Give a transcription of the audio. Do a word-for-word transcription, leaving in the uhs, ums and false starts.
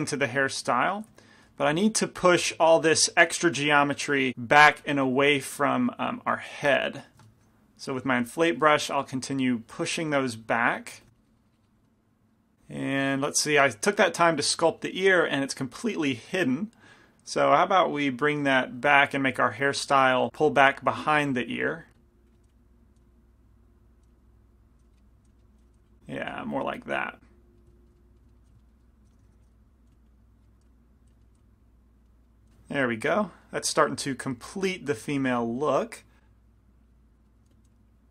to the hairstyle, but I need to push all this extra geometry back and away from um, our head. So with my inflate brush, I'll continue pushing those back. And let's see, I took that time to sculpt the ear and it's completely hidden. So how about we bring that back and make our hairstyle pull back behind the ear. Yeah, more like that. There we go. That's starting to complete the female look.